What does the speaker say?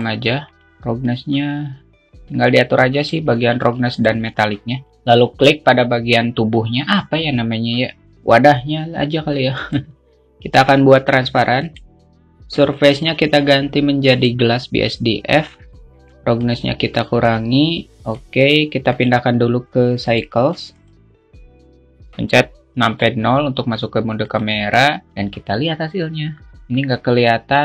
aja roughness-nya, tinggal diatur aja sih bagian roughness dan metaliknya. Lalu klik pada bagian tubuhnya, apa ya namanya ya, wadahnya aja kali ya. Kita akan buat transparan. Surface-nya kita ganti menjadi glass BSDF. Roughness-nya kita kurangi. Oke, kita pindahkan dulu ke cycles. Pencet numpad 0 untuk masuk ke mode kamera dan kita lihat hasilnya. Ini nggak kelihatan